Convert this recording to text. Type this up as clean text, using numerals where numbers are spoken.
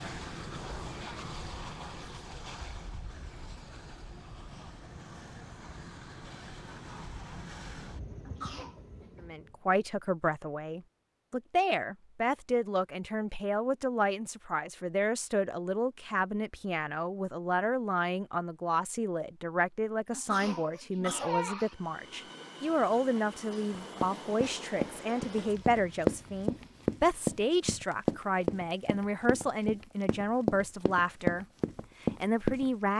Quite took her breath away. Look there! Beth did look and turned pale with delight and surprise, for there stood a little cabinet piano with a letter lying on the glossy lid, directed like a signboard to Miss Elizabeth March. You are old enough to leave off boyish tricks and to behave better, Josephine. Beth stage struck, cried Meg, and the rehearsal ended in a general burst of laughter. And the pretty rag